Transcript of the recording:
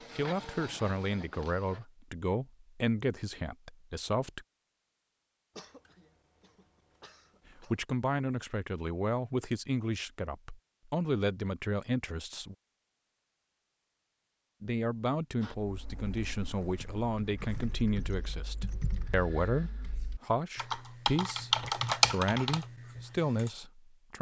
He left her suddenly in the corredor to go and get his hand, the soft, which combined unexpectedly well with his English get-up. Only let the material interests. They are bound to impose the conditions on which alone they can continue to exist. Fair weather, hush, peace, serenity, stillness,